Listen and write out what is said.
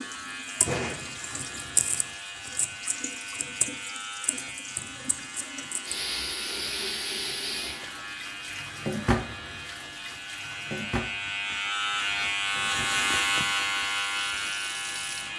(no speech)